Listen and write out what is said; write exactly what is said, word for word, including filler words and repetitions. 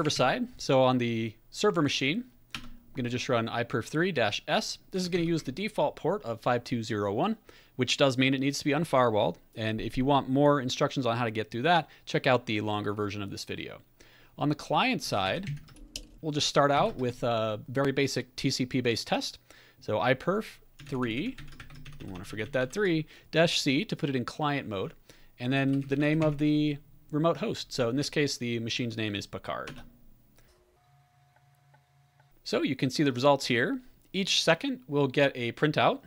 server side. So on the server machine, I'm going to just run i perf three dash s. This is going to use the default port of five two zero one, which does mean it needs to be unfirewalled. And if you want more instructions on how to get through that, check out the longer version of this video. On the client side, we'll just start out with a very basic T C P-based test. So i perf three, don't want to forget that three, dash C to put it in client mode, and then the name of the remote host. So in this case, the machine's name is Picard. So you can see the results here. Each second we'll get a printout